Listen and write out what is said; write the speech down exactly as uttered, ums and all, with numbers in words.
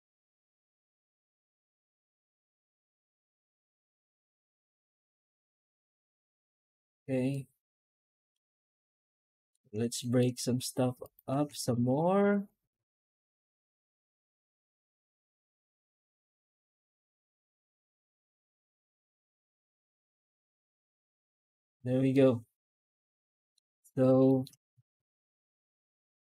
Okay, let's break some stuff up some more. There we go. So